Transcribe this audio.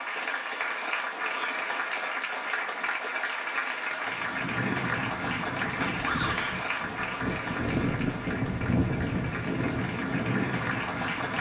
(no speech)